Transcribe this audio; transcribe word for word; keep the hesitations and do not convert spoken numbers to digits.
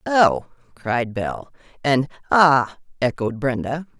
"Oh!" cried Belle. And "Ah!" echoed Brenda.